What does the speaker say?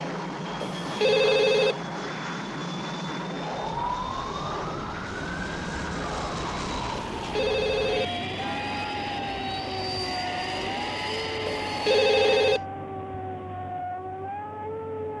(no speech)